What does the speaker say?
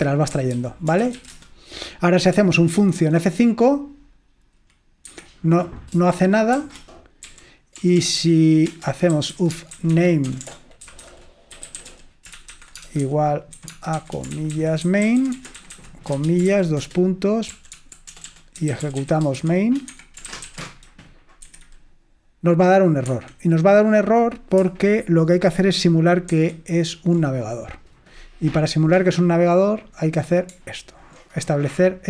te las vas trayendo, ¿vale? Ahora si hacemos un función F5, no hace nada. Y si hacemos name igual a comillas main, comillas, 2 puntos, y ejecutamos main, nos va a dar un error. Y nos va a dar un error porque lo que hay que hacer es simular que es un navegador. Y para simular que es un navegador hay que hacer esto, establecer